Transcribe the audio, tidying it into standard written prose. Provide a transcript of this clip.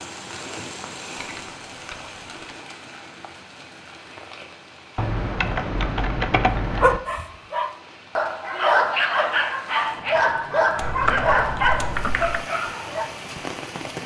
(no speech)